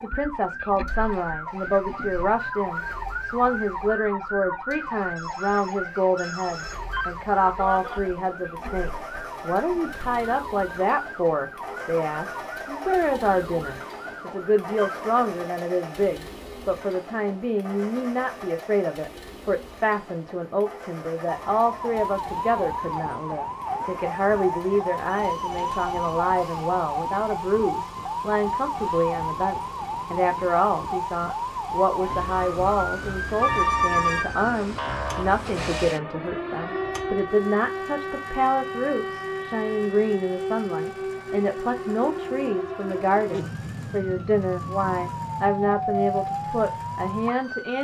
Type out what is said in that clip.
The princess called sunrise, and the bogatyr rushed in, swung his glittering sword 3 times round his golden head, and cut off all 3 heads of the snakes. "What are you tied up like that for?" they asked. "Where is our dinner? It's a good deal stronger than it is big, but for the time being you need not be afraid of it, for it's fastened to an oak timber that all 3 of us together could not lift." They could hardly believe their eyes when they saw him alive and well, without a bruise, lying comfortably on the bench. And after all, he thought, what with the high walls and soldiers standing to arm, nothing could get him to hurt them. But it did not touch the palace roofs, shining green in the sunlight, and it plucked no trees from the garden. "For your dinner, why, I've not been able to put a hand to